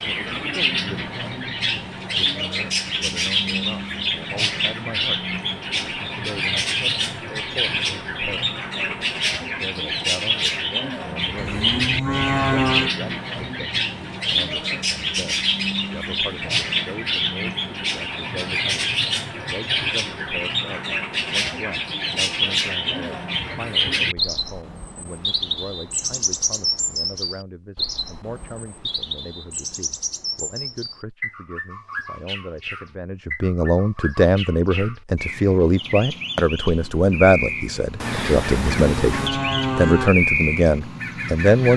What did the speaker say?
More charming people in the neighborhood to see. Will any good Christian forgive me if I own that I took advantage of being alone to damn the neighborhood and to feel relieved by it? Matter between us to end badly, he said, interrupting his meditations, then returning to them again. And then one